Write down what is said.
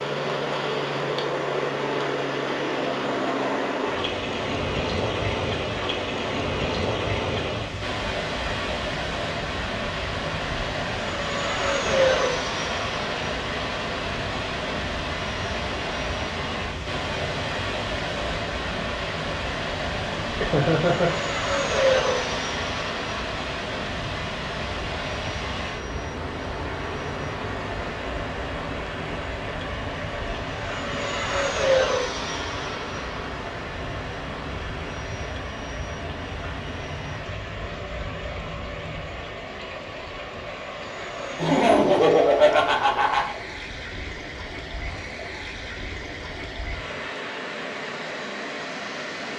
(no speech)